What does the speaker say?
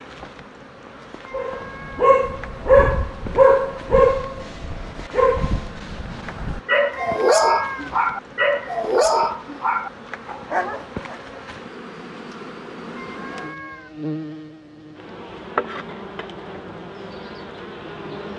(no speech)